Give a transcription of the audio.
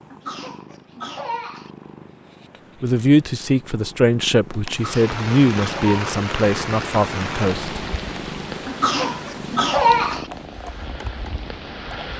with a view to seek for the strange ship which he said he knew must be in some place not far from the coast.